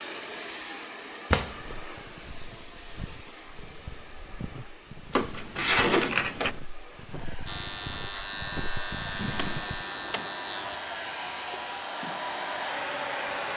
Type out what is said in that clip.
(no speech)